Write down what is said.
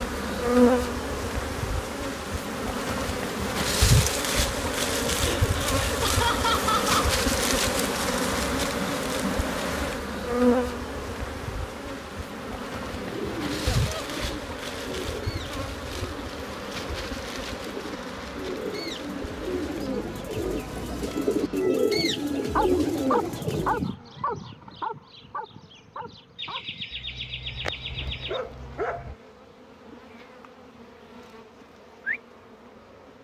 (no speech)